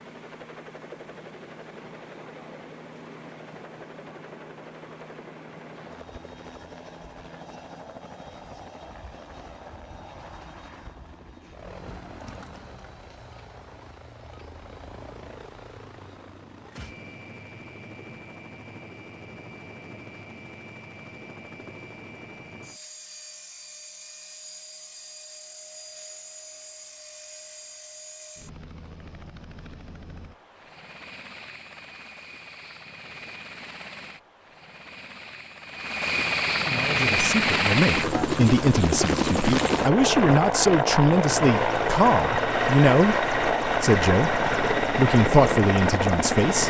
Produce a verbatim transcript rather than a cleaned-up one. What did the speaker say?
Secret will make in the intimacy of two people. I wish you were not so tremendously calm, you know, said Joe, looking thoughtfully into John's face.